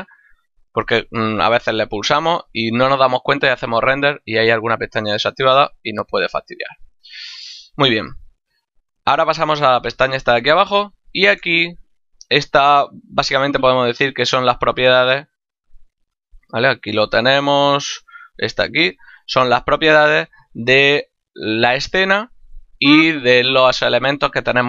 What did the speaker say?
porque a veces le pulsamos y no nos damos cuenta y hacemos render y hay alguna pestaña desactivada y nos puede fastidiar. Muy bien. Ahora pasamos a la pestaña esta de aquí abajo y aquí esta básicamente podemos decir que son las propiedades. ¿Vale? Aquí lo tenemos. Esta aquí son las propiedades de la escena y de los elementos que tenemos